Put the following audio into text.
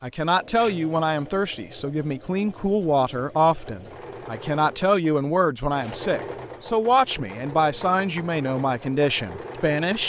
I cannot tell you when I am thirsty, so give me clean, cool water often. I cannot tell you in words when I am sick, so watch me, and by signs you may know my condition. Spanish.